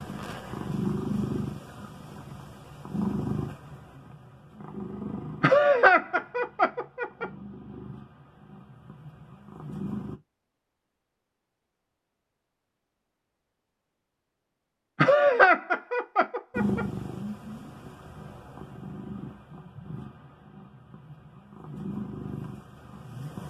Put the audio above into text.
(no speech)